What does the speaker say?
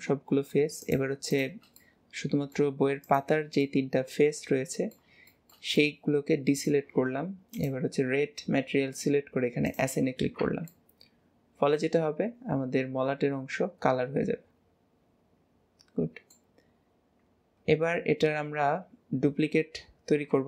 সবগুলো ফেস। এবার হচ্ছে শুধুমাত্র বইয়ের পাতার যেই 3টা ফেস রয়েছে সেইগুলোকে ডিসিলেক্ট করলাম। এবার হচ্ছে রেড ম্যাটেরিয়াল সিলেক্ট করে এখানে অ্যাসাইনে ক্লিক করলাম। ফলে যেটা হবে আমাদের মলাটের অংশ কালার হয়ে যাবে। গুড। এবার এটার আমরা ডুপ্লিকেট তৈরি করব।